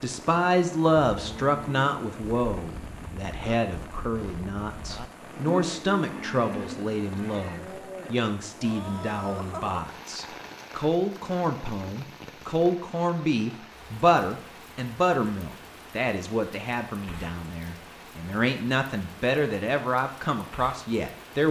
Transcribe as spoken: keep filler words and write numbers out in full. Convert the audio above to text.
Despised love struck not with woe, that head of curly knots, nor stomach troubles laid him low, young Stephen Dowling Botts. Cold corn pone, cold corned beef, butter, and buttermilk, that is what they had for me down there, and there ain't nothing better that ever I've come across yet. There